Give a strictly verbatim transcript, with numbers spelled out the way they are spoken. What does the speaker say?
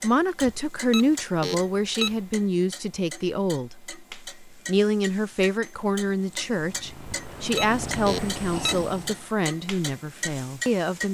Monica took her new trouble where she had been used to take the old. Kneeling in her favorite corner in the church, she asked help and counsel of the friend who never failed. Of the